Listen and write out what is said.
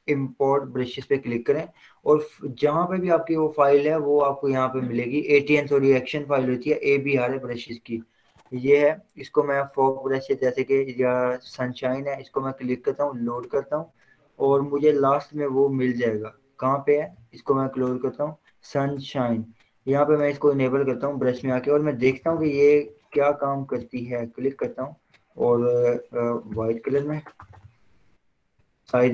Import brushes पे click करें और जहां पे भी आपकी वो फाइल है वो आपको यहाँ पे मिलेगी। ATN सॉरी एक्शन फाइल होती है ABR ब्रशेस की, ये है। इसको मैं फॉग ब्रश जैसे कि या सनशाइन है, इसको मैं क्लिक करता हूँ, लोड करता हूँ और मुझे लास्ट में वो मिल जाएगा। कहाँ पे है, इसको मैं क्लोज करता हूँ, सनशाइन। यहाँ पे मैं इसको इनेबल करता हूँ ब्रश में आके और मैं देखता हूँ कि ये क्या काम करती है। क्लिक करता हूँ और वाइट कलर में